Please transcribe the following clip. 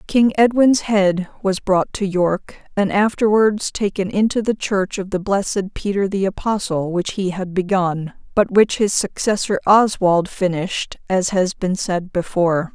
King Edwin's head was brought to York, and afterwards taken into the church of the blessed Peter the Apostle, which he had begun, but which his successor Oswald finished, as has been said before.